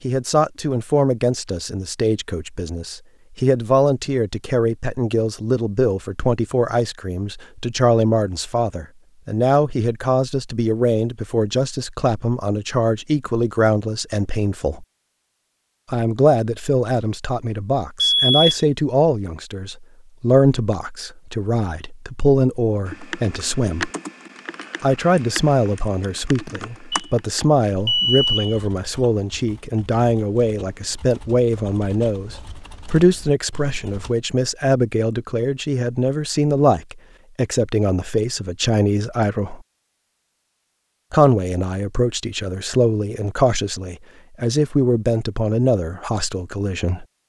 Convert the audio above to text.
He had sought to inform against us in the stagecoach business. He had volunteered to carry Pettingill's little bill for 24 ice creams to Charlie Martin's father, and now he had caused us to be arraigned before Justice Clapham on a charge equally groundless and painful. I am glad that Phil Adams taught me to box, and I say to all youngsters, learn to box, to ride, to pull an oar, and to swim. I tried to smile upon her sweetly, but the smile, rippling over my swollen cheek and dying away like a spent wave on my nose, produced an expression of which Miss Abigail declared she had never seen the like, excepting on the face of a Chinese idol. Conway and I approached each other slowly and cautiously, as if we were bent upon another hostile collision.